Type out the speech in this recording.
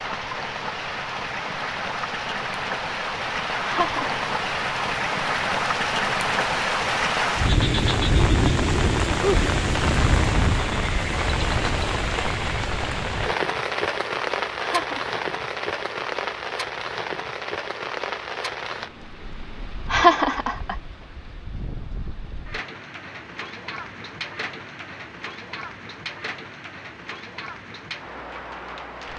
(no speech)